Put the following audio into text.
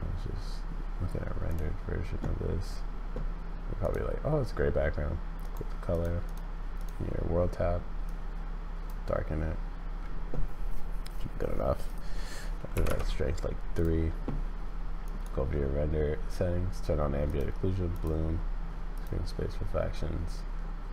Let's just look at a rendered version of this. You're probably like, oh, it's a great background. Click the color in your world tab, darken it. Good enough. Put that strength like 3. Go over to your render settings, turn on ambient occlusion, bloom, screen space reflections.